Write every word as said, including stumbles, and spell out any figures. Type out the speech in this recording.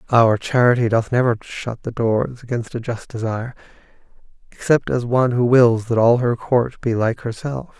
Our charity doth never shut the doors against a just desire, except as one who wills that all her court be like herself.